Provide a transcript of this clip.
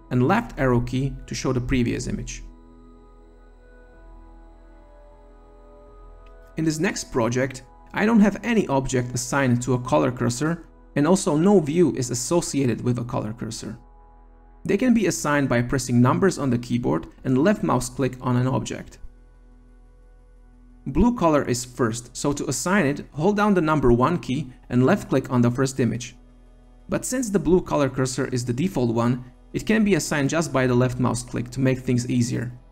and left arrow key to show the previous image. In this next project, I don't have any object assigned to a color cursor, and also no view is associated with a color cursor. They can be assigned by pressing numbers on the keyboard and left mouse click on an object. Blue color is first, so to assign it, hold down the number 1 key and left click on the first image. But since the blue color cursor is the default one, it can be assigned just by the left mouse click to make things easier.